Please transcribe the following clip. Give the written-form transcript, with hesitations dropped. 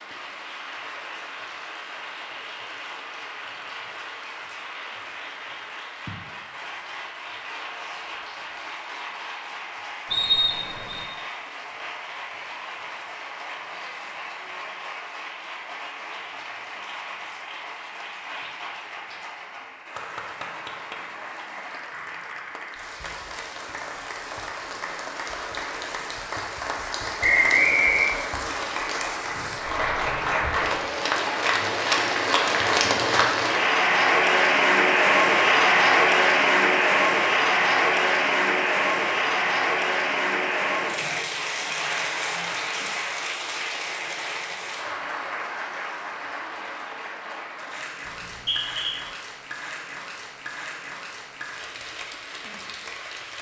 (no speech)